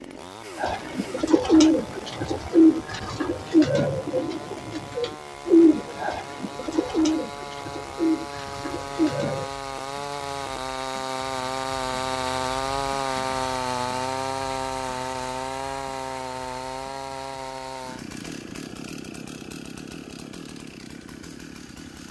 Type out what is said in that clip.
(no speech)